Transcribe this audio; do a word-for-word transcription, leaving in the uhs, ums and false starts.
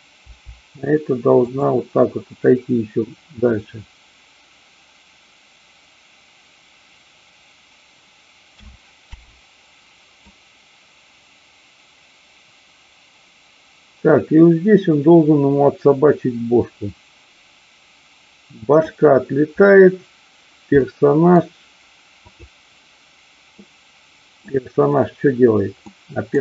Это должна вот так вот отойти еще дальше. Так, и вот здесь он должен ему отсобачить бошку. Башка отлетает. Персонаж. Персонаж что делает?